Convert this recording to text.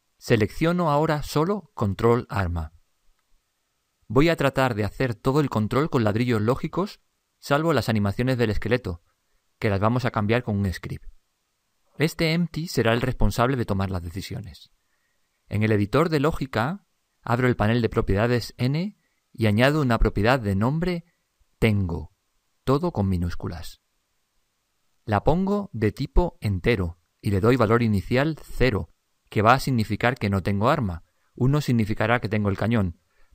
Selecciono ahora solo Control Arma. Voy a tratar de hacer todo el control con ladrillos lógicos, salvo las animaciones del esqueleto, que las vamos a cambiar con un script. Este empty será el responsable de tomar las decisiones. En el editor de lógica, abro el panel de propiedades N y añado una propiedad de nombre tengo, todo con minúsculas. La pongo de tipo entero y le doy valor inicial 0, que va a significar que no tengo arma. 1 significará que tengo el cañón.